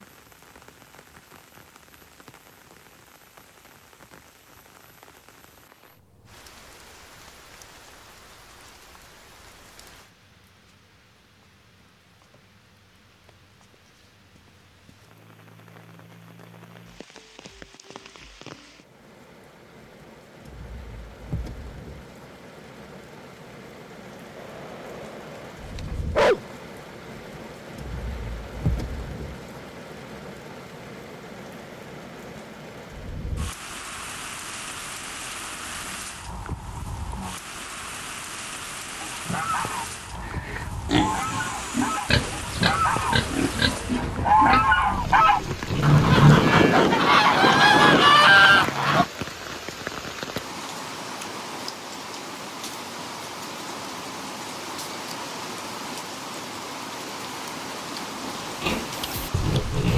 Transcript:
(no speech)